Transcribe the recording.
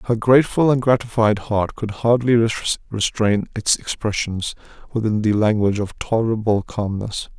Her grateful and gratified heart could hardly restrain its expressions within the language of tolerable calmness.